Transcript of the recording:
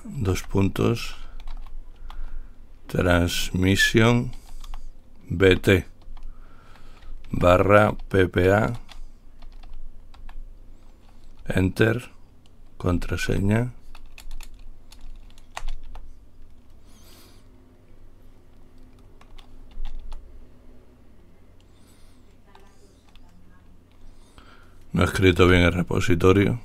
2 puntos, transmisión bt barra ppa, enter, contraseña, no he escrito bien el repositorio.